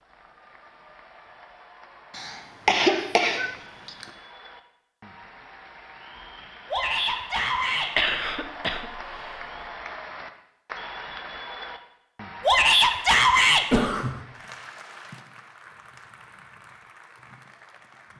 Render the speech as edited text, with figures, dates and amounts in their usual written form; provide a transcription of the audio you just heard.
(no speech)